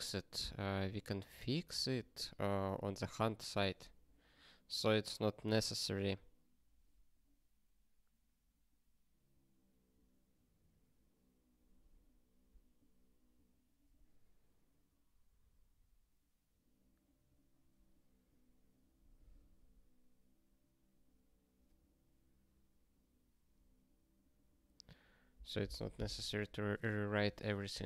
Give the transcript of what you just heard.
fix it. We can fix it on the hunt side, so it's not necessary. So it's not necessary to rewrite everything.